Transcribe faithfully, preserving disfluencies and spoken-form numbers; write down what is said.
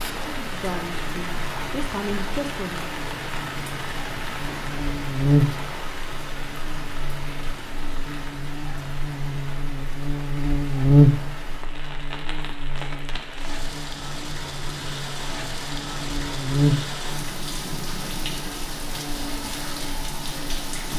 This time in different.